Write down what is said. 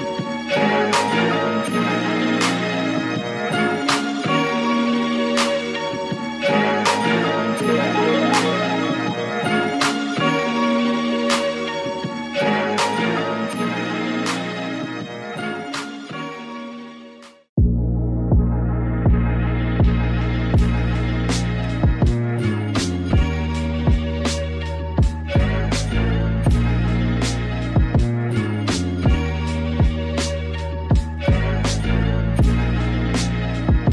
(no speech)